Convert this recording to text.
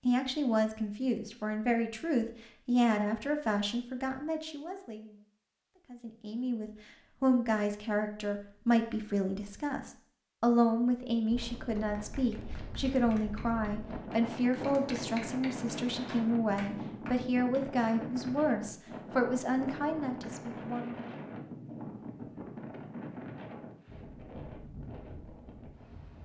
He actually was confused, for in very truth he had, after a fashion, forgotten that she was Lady Maud, the cousin Amy with whom Guy's character might be freely discussed. Alone with Amy she could not speak, she could only cry, and fearful of distressing her sister she came away, but here with Guy it was worse, for it was unkind not to speak one word.